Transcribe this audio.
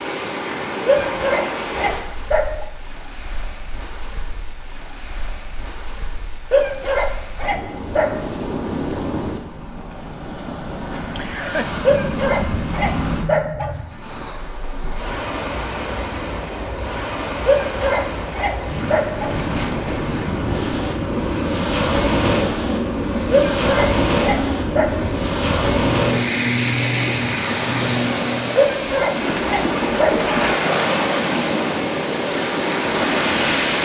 (no speech)